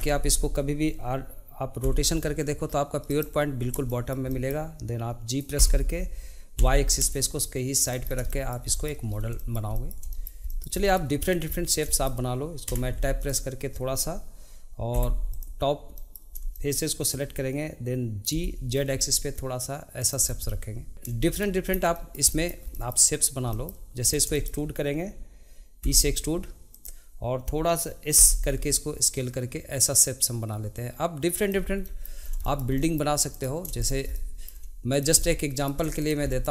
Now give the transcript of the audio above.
कि आप इसको कभी भी आप रोटेशन करके देखो तो आपका पिवट पॉइंट बिल्कुल बॉटम में मिलेगा। देन आप जी प्रेस करके वाई एक्सिस पे इसको कहीं साइड पे रख के आप इसको एक मॉडल बनाओगे। तो चलिए आप डिफरेंट शेप्स आप बना लो। इसको मैं टैप प्रेस करके थोड़ा सा और टॉप फेसेस को सेलेक्ट करेंगे, देन जेड एक्सिस पे थोड़ा सा ऐसा शेप्स रखेंगे। डिफरेंट आप इसमें आप शेप्स बना लो। जैसे इसको एक्सट्रूड करेंगे, इस एक्सट्रूड और थोड़ा सा इस करके इसको स्केल करके ऐसा शेप्स हम बना लेते हैं। आप डिफरेंट आप बिल्डिंग बना सकते हो। जैसे मैं जस्ट एक एग्जांपल के लिए मैं देता